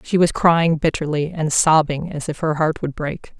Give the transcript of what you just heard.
She was crying bitterly and sobbing as if her heart would break.